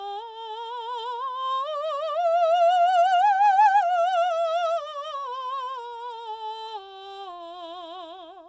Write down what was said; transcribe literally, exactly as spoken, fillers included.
(no speech)